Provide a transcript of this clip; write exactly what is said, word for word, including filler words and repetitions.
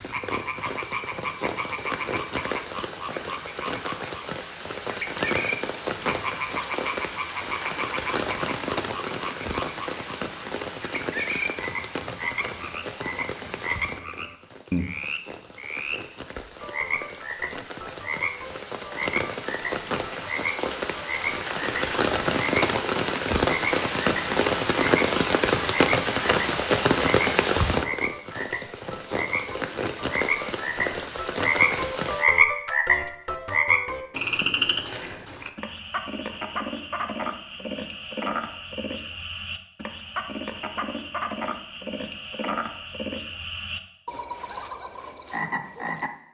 (no speech)